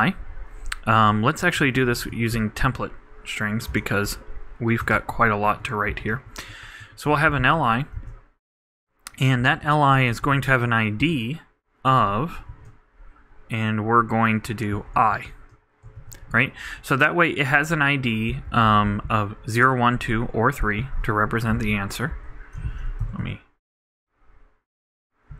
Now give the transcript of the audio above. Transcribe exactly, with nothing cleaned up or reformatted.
Um, let's actually do this using template strings because we've got quite a lot to write here. So we'll have an li, and that li is going to have an I D of, and we're going to do I. Right? So that way it has an I D um, of zero, one, two, or three to represent the answer. Let me